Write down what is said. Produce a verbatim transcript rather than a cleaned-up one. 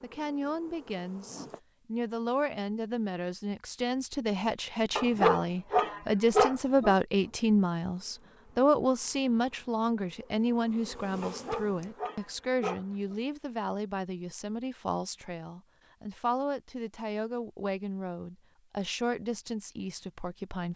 The canyon begins near the lower end of the meadows and extends to the Hetch Hetchy Valley, a distance of about eighteen miles, though it will seem much longer to anyone who scrambles through it. On the excursion, you leave the valley by the Yosemite Falls Trail and follow it to the Tioga Wagon Road, a short distance east of Porcupine